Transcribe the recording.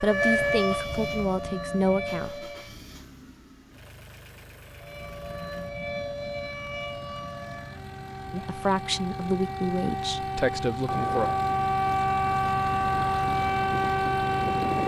but of these things Clerkenwell takes no account. A fraction of the weekly wage. Text of looking for